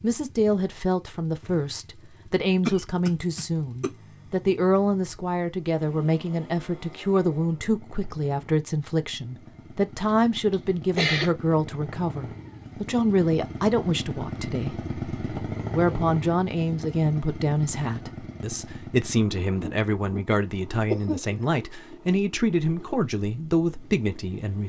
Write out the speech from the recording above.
Mrs. Dale had felt from the first that Ames was coming too soon, that the Earl and the Squire together were making an effort to cure the wound too quickly after its infliction, that time should have been given to her girl to recover. But John, really, I don't wish to walk today. Whereupon John Ames again put down his hat. It seemed to him that everyone regarded the Italian in the same light, and he treated him cordially, though with dignity and